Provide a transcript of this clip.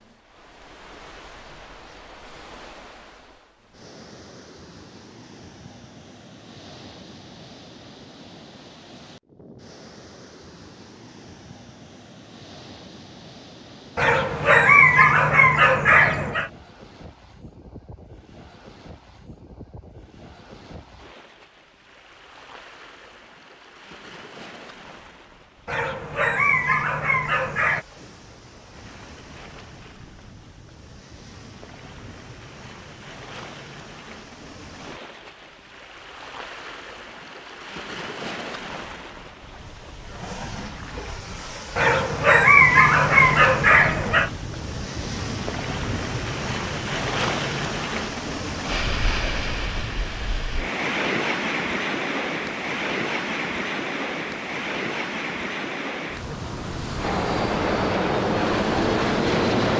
(no speech)